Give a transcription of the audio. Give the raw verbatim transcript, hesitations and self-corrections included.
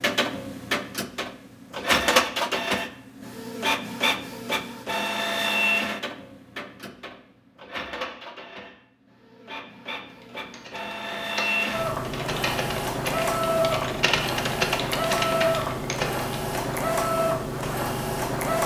(no speech)